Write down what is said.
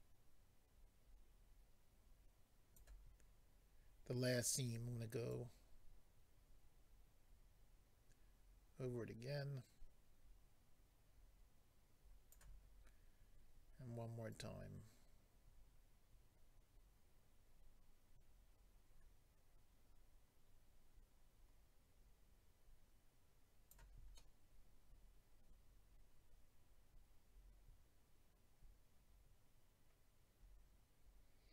The last seam, I'm going to go over it again. And one more time.